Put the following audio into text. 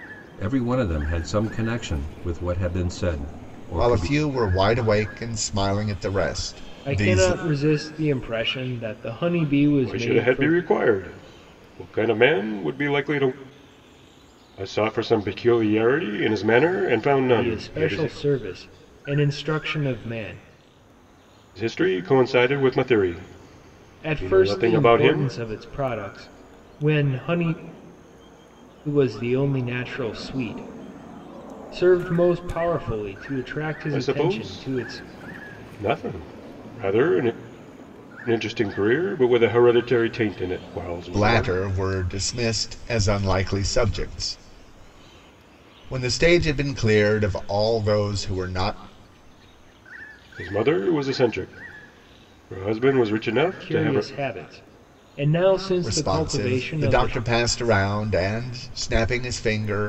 Every one of them had some connection with what had been said. While a few were wide awake and smiling at the rest. I cannot resist the impression that the honeybee was made should a head be required? What kind of man would be likely to... I sought for some peculiarity in his manner and found none. The special service and instruction of man. His history coincided with my theory. At first, the importance of its products, when honey was the only natural sweet, served most powerfully to attract his attention to its... Nothing. Rather, an interesting career, but with a hereditary taint in it. The latter were dismissed as unlikely subjects. When the stage had been cleared of all those who were not... His mother was eccentric. Her husband was rich enough to have habits. And now, since the cultivation of the doctor passed around and, snapping his finger